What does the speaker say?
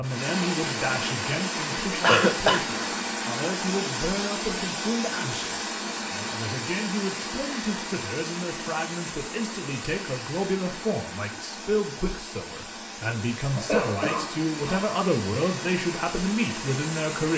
Men det er mye bæsjegøy som han would burn up and consume the ashes. And again he would split into fritters, and their fragments would instantly take a globular form like spilled quicksilver and become satellites to whatever other worlds they should happen to meet within their career.